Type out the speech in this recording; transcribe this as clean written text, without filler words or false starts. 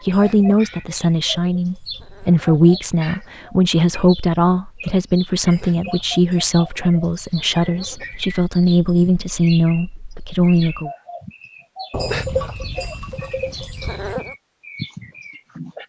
He hardly knows that the sun is shining, and for weeks now, when she has hoped at all, it has been for something at which she herself trembles and shudders. She felt unable even to say no, but could only look away.